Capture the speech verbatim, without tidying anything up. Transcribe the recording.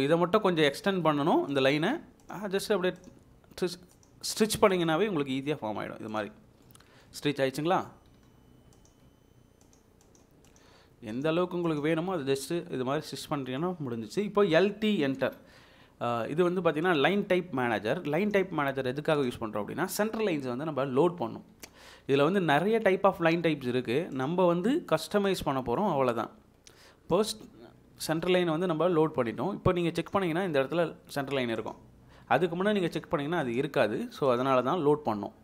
இதை மட்டும் கொஞ்சம் எக்ஸ்டெண்ட் பண்ணணும் இந்த லைனை. ஜஸ்ட் அப்படியே ஸ்டிச் பண்ணிங்கனாவே உங்களுக்கு ஈஸியாக ஃபார்ம் ஆகிடும். இது மாதிரி ஸ்டிச் ஆயிடுச்சுங்களா? எந்த அளவுக்கு உங்களுக்கு வேணுமோ அது ஜஸ்ட்டு இது மாதிரி ஸ்டிச் பண்ணுறீங்கன்னா முடிஞ்சிச்சு. இப்போ எல்டி என்டர் இது வந்து பார்த்திங்கன்னா line type manager. Line type manager எதுக்காக யூஸ் பண்ணுறோம் அப்படின்னா சென்ட்ரல் லைன்ஸ் வந்து நம்ம லோட் பண்ணணும். இதில் வந்து நிறைய டைப் ஆஃப் லைன் டைப்ஸ் இருக்குது. நம்ம வந்து கஸ்டமைஸ் பண்ண போகிறோம், அவ்வளோதான். ஃபர்ஸ்ட் சென்ட்ரல் லைனை வந்து நம்ம லோட் பண்ணிட்டோம். இப்போ நீங்கள் செக் பண்ணிங்கன்னா இந்த இடத்துல சென்ட்ரல் லைன் இருக்கும். அதுக்கு முன்னாடி நீங்கள் செக் பண்ணிங்கன்னா அது இருக்காது. ஸோ அதனால தான் லோட் பண்ணோம்.